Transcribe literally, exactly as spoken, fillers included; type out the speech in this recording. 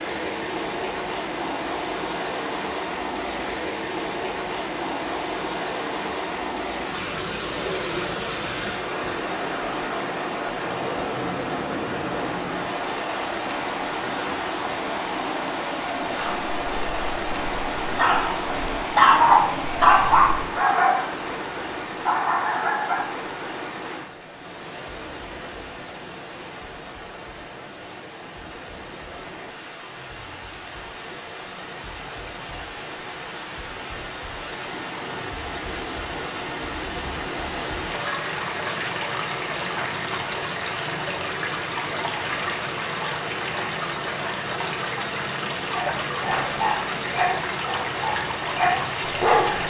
(no speech)